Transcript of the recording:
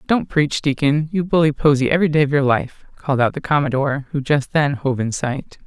"Don't preach, Deacon. You bully Posey every day of your life," called out the Commodore, who just then hove in sight.